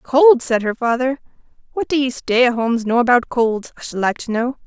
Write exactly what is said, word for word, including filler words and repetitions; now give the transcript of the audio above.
"Cold," said her father. "What do ye stay-at-homes know about colds, I should like to know?